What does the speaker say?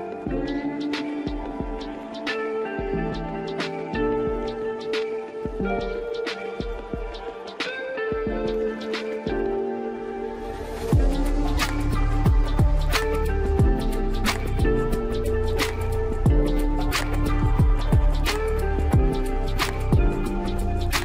(no speech)